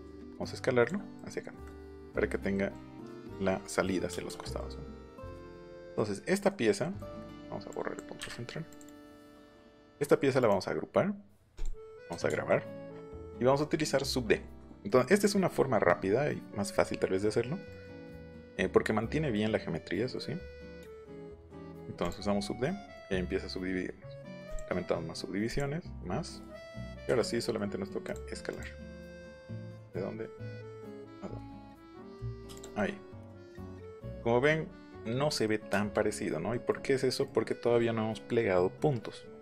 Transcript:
Vamos a escalarlo hacia acá, para que tenga la salida hacia los costados, ¿no? Entonces esta pieza, vamos a borrar el punto central. Esta pieza la vamos a agrupar, vamos a grabar y vamos a utilizar sub-D. Entonces esta es una forma rápida y más fácil tal vez de hacerlo, porque mantiene bien la geometría, eso sí. Entonces usamos sub-D y empieza a subdividirnos. Aumentamos más subdivisiones, más. Y ahora sí solamente nos toca escalar. ¿De dónde? ¿A dónde? Ahí. Como ven, no se ve tan parecido, ¿no? ¿Y por qué es eso? Porque todavía no hemos plegado puntos.